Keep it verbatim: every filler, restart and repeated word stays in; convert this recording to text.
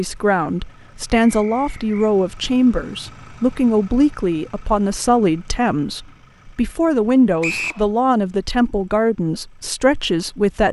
ground stands a lofty row of chambers, looking obliquely upon the sullied Thames. Before the windows, the lawn of the temple gardens stretches with that